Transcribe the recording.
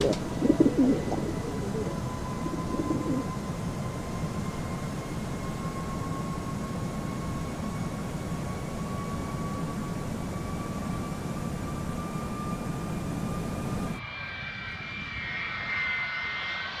(no speech)